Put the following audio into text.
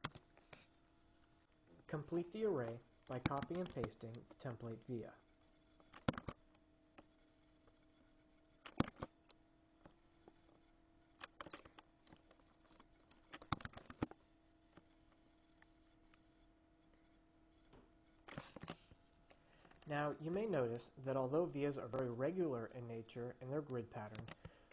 Complete the array by copying and pasting the template via. Now, you may notice that although vias are very regular in nature in their grid pattern,